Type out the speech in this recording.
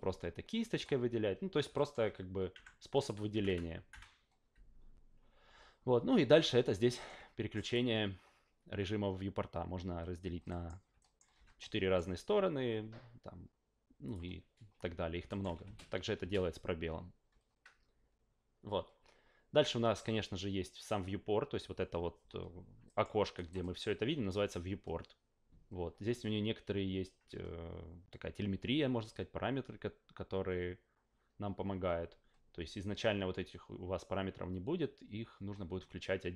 просто это кисточкой выделять. Ну, то есть просто как бы способ выделения. Вот, ну и дальше это здесь переключение режимов вьюпорта. Можно разделить на 4 разные стороны, там, ну и так далее. Их там много. Также это делается с пробелом. Вот. Дальше у нас, конечно же, есть сам viewport, то есть вот это вот окошко, где мы все это видим, называется viewport. Вот. Здесь у нее некоторые есть такая телеметрия, можно сказать, параметры, которые нам помогают. То есть изначально вот этих у вас параметров не будет, их нужно будет включать отдельно.